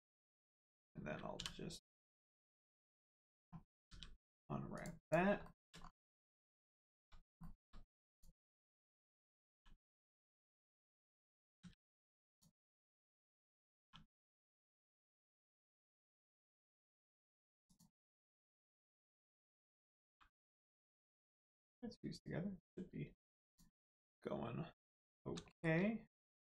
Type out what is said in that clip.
And then I'll just unwrap that. Let's piece together. Should be going okay.